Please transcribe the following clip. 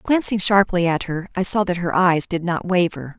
Glancing sharply at her, I saw that her eyes did not waver.